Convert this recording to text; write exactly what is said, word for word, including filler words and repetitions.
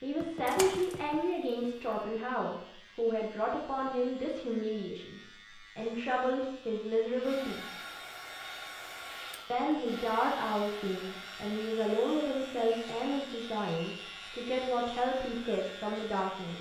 He was savagely angry against Torpenhow, who had brought upon him this humiliation, and troubled his miserable peace. Then his dark hour came, and he was alone with himself and his desires to get what help he could from the darkness.